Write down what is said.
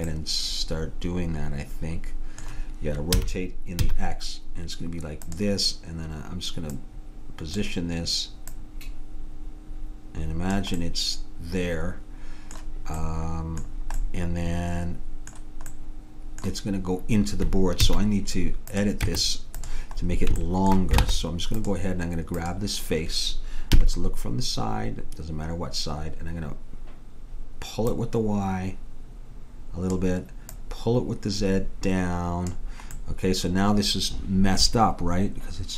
and start doing that. I think you gotta rotate in the X, and it's gonna be like this, and then I'm just gonna position this and imagine it's there, and then it's gonna go into the board. So I need to edit this to make it longer. So I'm just gonna go ahead and I'm gonna grab this face. Let's look from the side, doesn't matter what side, and I'm gonna pull it with the Y a little bit, pull it with the Z down. Okay, so now this is messed up, right? Because it's